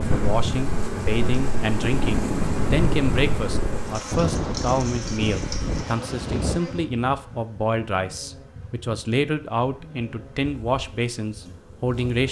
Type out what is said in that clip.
for washing, bathing and drinking. Then came breakfast, our first government meal, consisting simply enough of boiled rice, which was ladled out into tin wash basins holding ration